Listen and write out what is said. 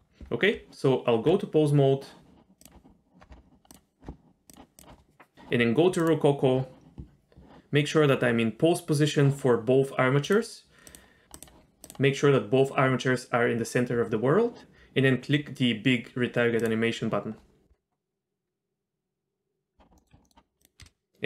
Okay, so I'll go to pose mode and then go to Rococo, make sure that I'm in pose position for both armatures, make sure that both armatures are in the center of the world, and then click the big retarget animation button.